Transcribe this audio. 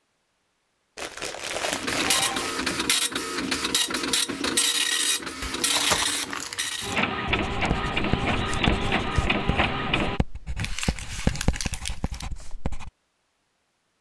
(no speech)